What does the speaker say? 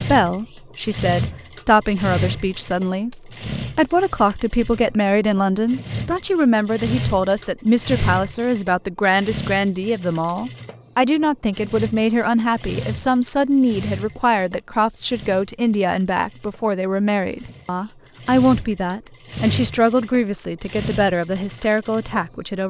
"Belle," she said, stopping her other speech suddenly, "at what o'clock do people get married in London? Don't you remember that he told us that Mr. Palliser is about the grandest grandee of them all?" I do not think it would have made her unhappy if some sudden need had required that Crofts should go to India and back before they were married. "Ah, I won't be that," and she struggled grievously to get the better of the hysterical attack which had overcome